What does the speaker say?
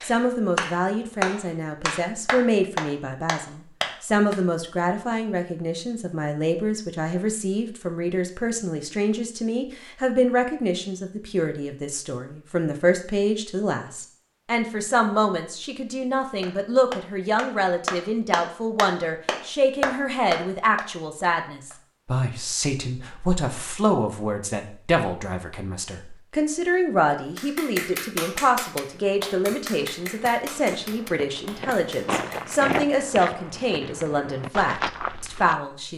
Some of the most valued friends I now possess were made for me by Basil. Some of the most gratifying recognitions of my labors which I have received from readers personally strangers to me have been recognitions of the purity of this story, from the first page to the last. And for some moments she could do nothing but look at her young relative in doubtful wonder, shaking her head with actual sadness. By Satan, what a flow of words that devil-driver can muster. Considering Roddy, he believed it to be impossible to gauge the limitations of that essentially British intelligence, something as self-contained as a London flat. Foul, she